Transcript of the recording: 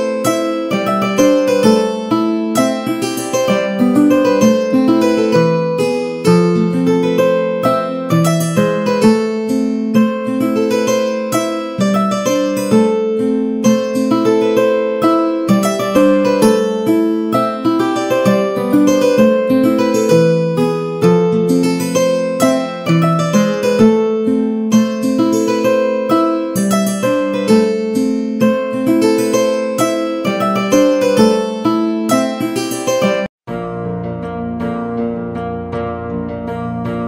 (no speech)